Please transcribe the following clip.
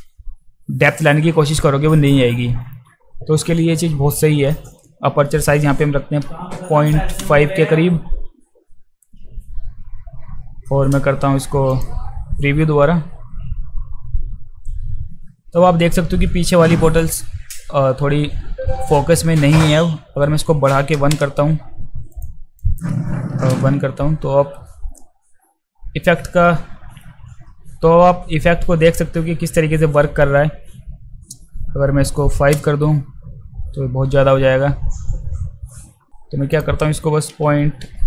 Depth लाने की कोशिश करोगे वो नहीं आएगी। तो उसके लिए ये चीज़ बहुत सही है। अपर्चर साइज़ यहाँ पे हम रखते हैं 0.5 के करीब, और मैं करता हूँ इसको प्रीव्यू दोबारा। तो आप देख सकते हो कि पीछे वाली बोटल्स थोड़ी फोकस में नहीं है। अगर मैं इसको बढ़ा के बंद करता हूँ तो आप इफ़ेक्ट को देख सकते हो कि किस तरीके से वर्क कर रहा है। अगर मैं इसको 5 कर दूँ तो बहुत ज़्यादा हो जाएगा। तो मैं क्या करता हूँ, इसको बस